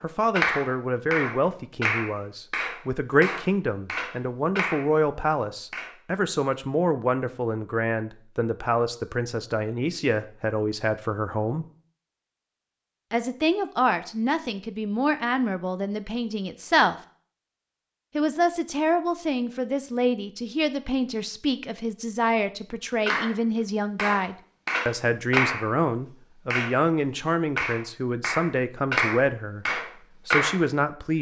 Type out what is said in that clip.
Her father told her what a very wealthy king he was, with a great kingdom and a wonderful royal palace, ever so much more wonderful and grand than the palace the Princess Dionysia had always had for her home. As a thing of art, nothing could be more admirable than the painting itself. It was thus a terrible thing for this lady to hear the painter speak of his desire to portray even his young bride. The princess had dreams of her own, of a young and charming prince who would some day come to wed her, so she was not pleased